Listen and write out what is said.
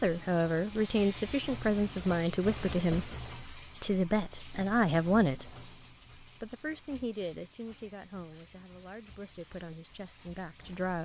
other, however, retained sufficient presence of mind to whisper to him, "'Tis a bet, and I have won it." But the first thing he did as soon as he got home was to have a large blister put on his chest and back to dry